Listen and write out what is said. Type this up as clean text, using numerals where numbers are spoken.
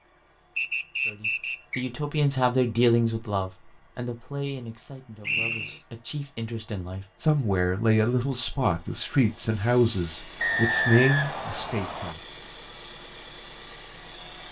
The utopians have their dealings with love, and the play and excitement of love is a chief interest in life. Somewhere lay a little spot of streets and houses. Its name escaped me.